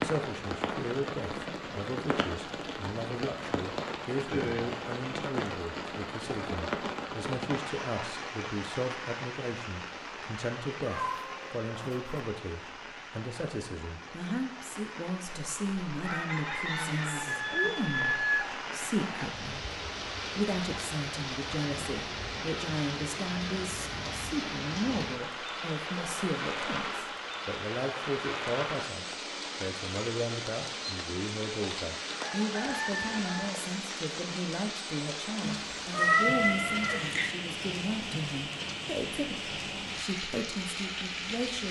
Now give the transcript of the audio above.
Selfishness, fear of death, love of riches, and love of luxury is real and intelligible with the Satan. His message to us would be self-abnegation, contempt of death, voluntary poverty, and asceticism. Perhaps it was to see Madame the Princess secretly, without exciting the jealousy, which I understand is supernormal of Monsieur le Prince. But the lad thought it far better. There's another roundabout and we her daughter. He was becoming more sensitive than he liked to her child, and a warm sentiment she was giving out to him. She protested with racial